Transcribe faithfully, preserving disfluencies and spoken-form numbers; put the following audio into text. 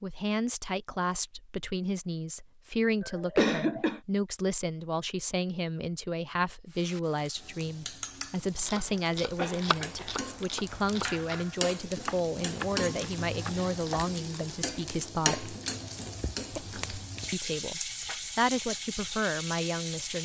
With hands tight clasped between his knees, fearing to look at her, Nooks listened while she sang him into a half-visualized dream, as obsessing as it was imminent, which he clung to and enjoyed to the full in order that he might ignore the longing than to speak his thought. Tea table. That is what you prefer, my young Mister